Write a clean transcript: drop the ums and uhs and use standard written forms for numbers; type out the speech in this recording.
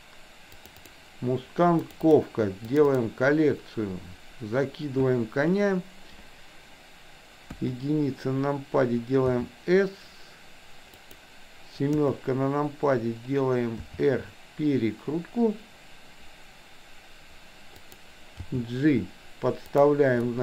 Мустанговка. Делаем коллекцию. Закидываем коня. Единица на нампаде делаем S. Семерка на нампаде делаем R. Перекрутку. G. Подставляем